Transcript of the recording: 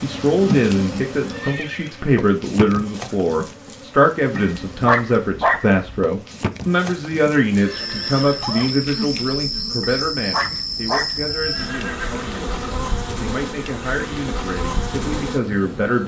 He strolled in and kicked at crumpled sheets of paper that littered the floor, stark evidence of Tom's efforts with Astro. Members of the other units could come up to the individual drilling to Corbetter Mansion. They worked together as a unit, helping one another. They might make a higher unit rating simply because they were better